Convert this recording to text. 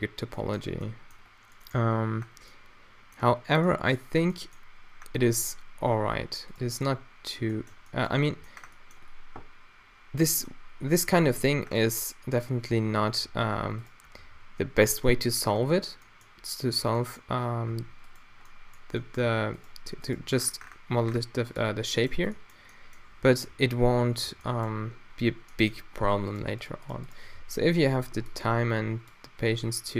good topology. However, I think it is alright. It is not too... I mean, this kind of thing is definitely not the best way to solve it. It's to solve to just model the shape here, but it won't be a big problem later on. So if you have the time and the patience to